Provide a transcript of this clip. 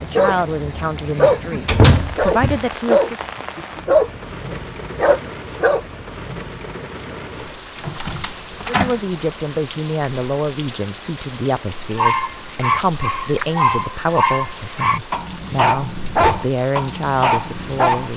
The child was encountered in the streets, provided that he was... The river of Egypt and Bohemia and the lower regions suited the upper spheres, encompassed the aims of the powerful, he said. Now, the erring child is the poor